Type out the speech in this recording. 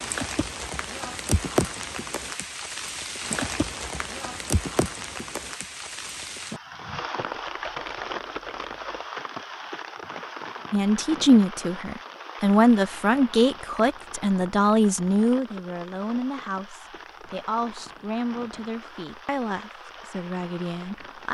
And teaching it to her. And when the front gate clicked and the dollies knew they were alone in the house, they all scrambled to their feet. "I left," said Raggedy Ann.